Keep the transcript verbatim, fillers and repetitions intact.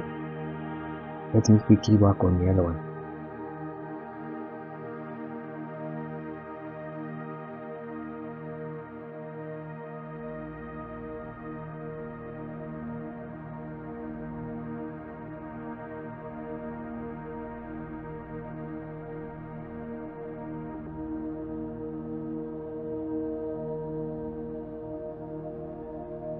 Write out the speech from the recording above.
Let me quickly work on the other one.